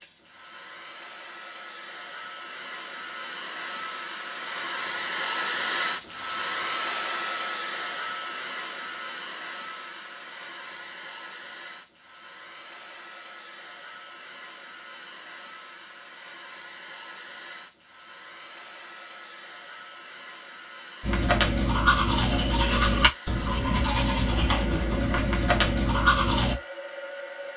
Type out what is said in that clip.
(no speech)